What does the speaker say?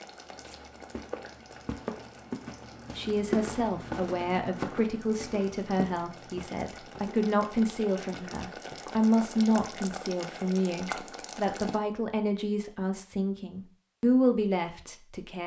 She is herself aware of the critical state of her health, he said. I could not conceal from her, I must not conceal from you, that the vital energies are sinking. Who will be left to care